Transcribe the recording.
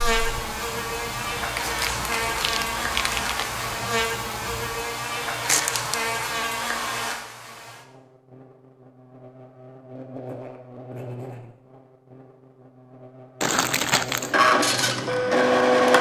(no speech)